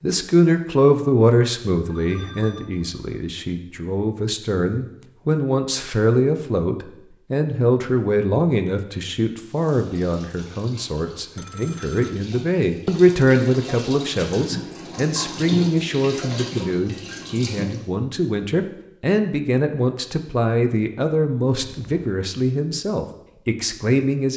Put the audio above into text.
The schooner clove the water smoothly and easily as she drove astern. When once fairly afloat, and held her way long enough to shoot far beyond her consorts at anchor in the bay, he returned with a couple of shovels, and springing ashore from the canoe, he handed one to Winter, and began at once to ply the other most vigorously himself, exclaiming as